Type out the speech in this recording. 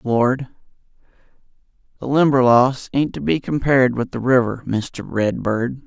Lord, the Limberlost ain't to be compared with the river, Mr. Redbird.